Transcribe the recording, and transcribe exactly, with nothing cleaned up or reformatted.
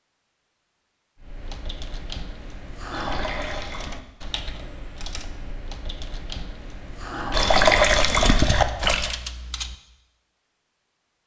(no speech)